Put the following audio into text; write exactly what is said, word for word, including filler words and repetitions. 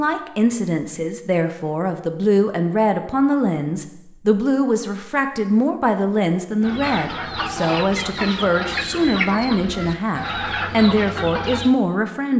Like incidences, therefore, of the blue and red upon the lens, the blue was refracted more by the lens than the red, so as to converge sooner by an inch and a half, and therefore is more refrangible.